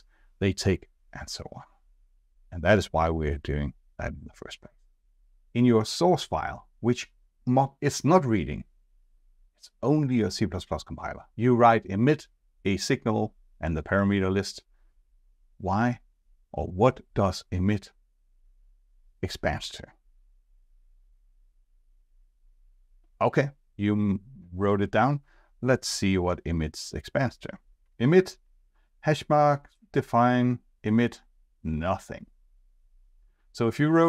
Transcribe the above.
they take, and so on. And that is why we're doing that in the first place. In your source file, which it's not reading, it's only your C++ compiler. You write emit a signal and the parameter list. Why or what does emit expand to? Okay, you wrote it down. Let's see what emit expands to. Emit, hashmark, define, emit, nothing. So if you wrote